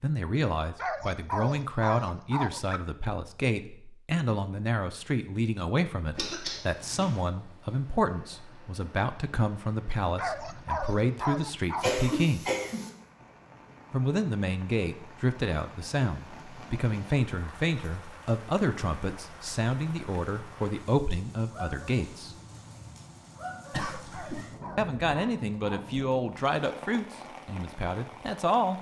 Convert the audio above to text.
Then they realized, by the growing crowd on either side of the palace gate and along the narrow street leading away from it, that someone of importance was about to come from the palace and parade through the streets of Peking. From within the main gate drifted out the sound, becoming fainter and fainter, of other trumpets sounding the order for the opening of other gates. Haven't got anything but a few old dried up fruits, Amos pouted. That's all.